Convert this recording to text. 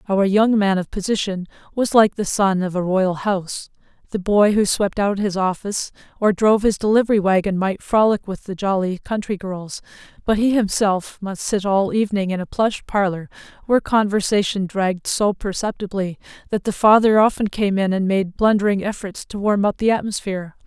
Our young man of position was like the son of a royal house. The boy who swept out his office or drove his delivery wagon might frolic with the jolly country girls, but he himself must sit all evening in a plush parlor where conversation dragged so perceptibly that the father often came in and made blundering efforts to warm up the atmosphere.